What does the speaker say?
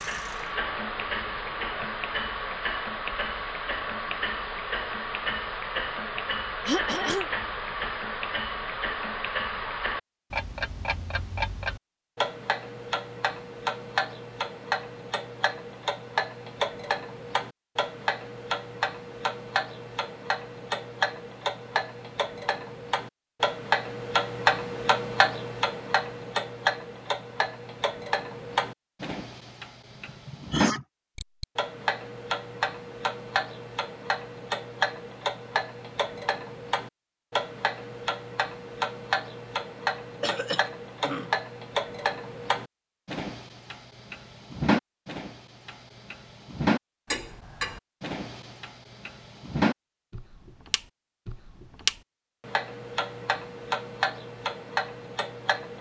(no speech)